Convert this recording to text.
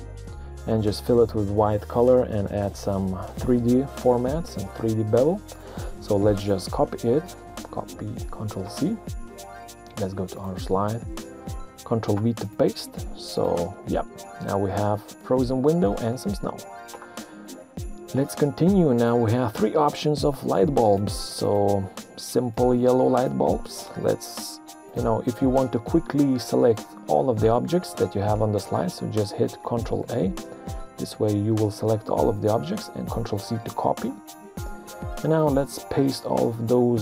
and just fill it with white color and add some 3D formats and 3D bevel. So let's just copy it, copy, Ctrl+C. Let's go to our slide, Ctrl+V to paste. So yeah, now we have frozen window and some snow. Let's continue. Now we have 3 options of light bulbs. So simple yellow light bulbs. Let's, if you want to quickly select all of the objects that you have on the slide, so just hit Ctrl+A. This way you will select all of the objects, and Ctrl+C to copy. And now let's paste all of those